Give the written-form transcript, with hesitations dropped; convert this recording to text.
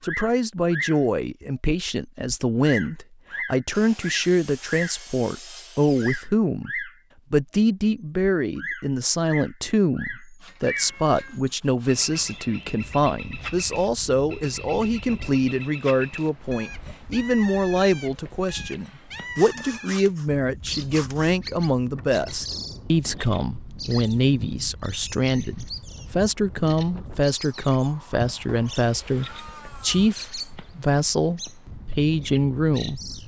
Surprised by joy, impatient as the wind, I turned to share the transport, oh, with whom? But thee deep buried in the silent tomb, that spot which no vicissitude can find. This also is all he can plead in regard to a point even more liable to question. What degree of merit should give rank among the best? Waves come when navies are stranded. Faster come, faster and faster. Chief, vassal, page, and groom,